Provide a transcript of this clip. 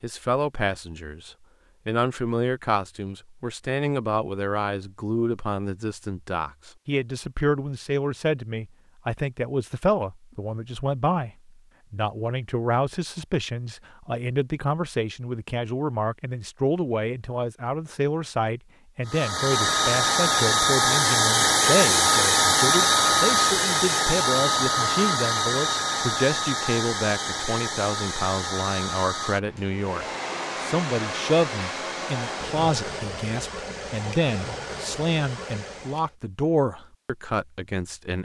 His fellow passengers, in unfamiliar costumes, were standing about with their eyes glued upon the distant docks. He had disappeared when the sailor said to me, "I think that was the fellow, the one that just went by." Not wanting to arouse his suspicions, I ended the conversation with a casual remark and then strolled away until I was out of the sailor's sight, and then hurried as fast as I could toward the engine room. "Say," I considered, "they certainly did pepper us with machine gun bullets." "Suggest you cable back the 20,000 pounds lying our credit New York." "Somebody shoved me in the closet," he gasped, "and then slammed and locked the door." Cut against an